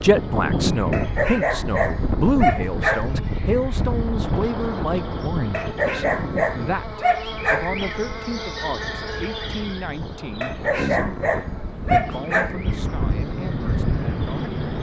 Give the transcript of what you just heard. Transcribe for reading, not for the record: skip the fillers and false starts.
jet black snow, pink snow, blue hailstones, hailstones flavored like oranges. That, upon the 13th of August, 1819, something had fallen from the sky in Amherst that night.